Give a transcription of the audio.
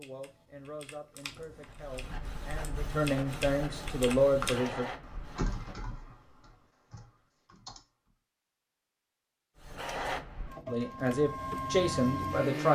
Woke and rose up in perfect health and returning thanks to the Lord for his as if chastened by the trial.